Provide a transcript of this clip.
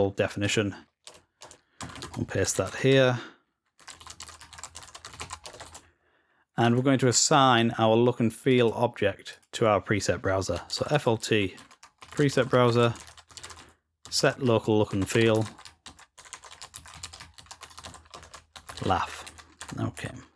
definition. I'll paste that here. And we're going to assign our look and feel object to our preset browser. So FLT preset browser, set local look and feel, laugh. Okay.